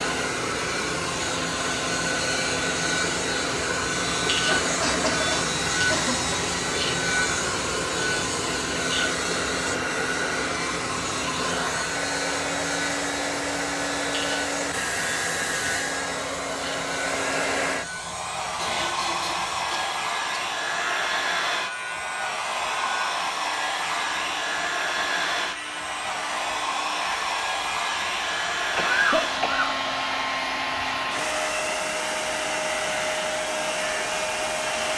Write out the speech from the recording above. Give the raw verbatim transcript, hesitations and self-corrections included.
(no speech)